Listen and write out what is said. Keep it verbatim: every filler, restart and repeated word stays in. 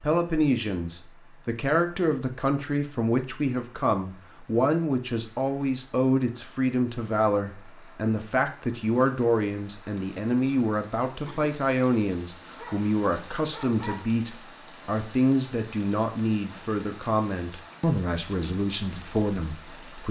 Peloponnesians, the character of the country from which we have come, one which has always owed its freedom to valour, and the fact that you are Dorians, and the enemy you are about to fight Ionians, whom you are accustomed to beat, are things that do not need further comment. What a rash resolution before them,